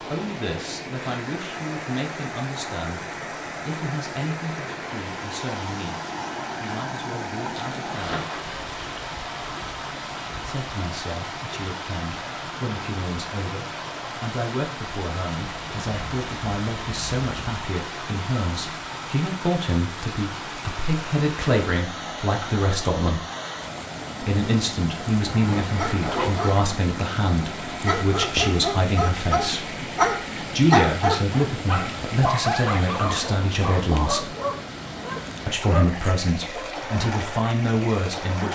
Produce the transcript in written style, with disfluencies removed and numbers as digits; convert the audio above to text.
Only this, that I wish you would make him understand, if he has anything to do concerning me, he might as well do it out of hand." "I said to myself it should have come when the funeral was over, and I wept before Herne, as I thought that my lot was so much happier than hers." She had thought him to be a pig–headed Clavering like the rest of them. In an instant he was kneeling at her feet and grasping at the hand with which she was hiding her face. "Julia," he said, "look at me. Let us at any rate understand each other at last." Much for him at present, and he could find no words in which